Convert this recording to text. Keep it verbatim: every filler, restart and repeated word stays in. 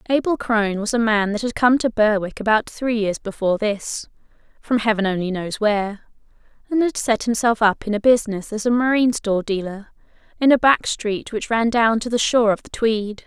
Abel Crone was a man that had come to Berwick about three years before this, from heaven only knows where, and had set himself up in a business as a marine store dealer, in a back street which ran down to the shore of the Tweed.